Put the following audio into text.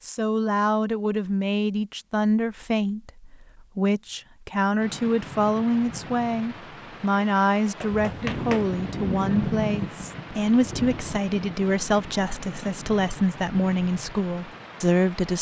so loud it would have made each thunder faint, which, counter to it following its way, mine eyes directed wholly to one place. Anne was too excited to do herself justice as to lessons that morning in school. Observed at a